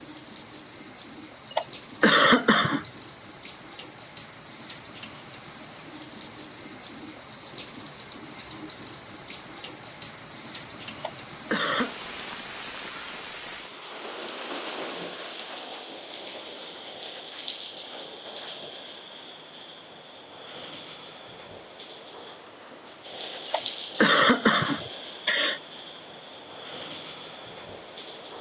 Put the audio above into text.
(no speech)